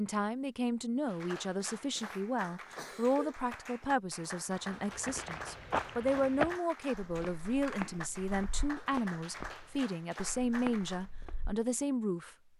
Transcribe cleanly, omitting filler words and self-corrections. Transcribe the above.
In time they came to know each other sufficiently well for all the practical purposes of such an existence, but they were no more capable of real intimacy than two animals feeding at the same manger under the same roof